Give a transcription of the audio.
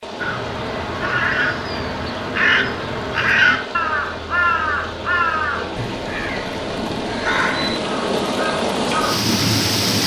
(no speech)